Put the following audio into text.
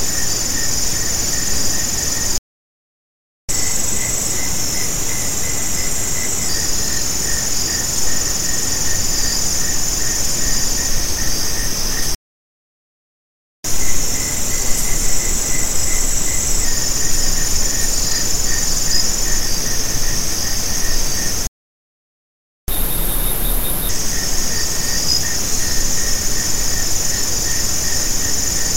(no speech)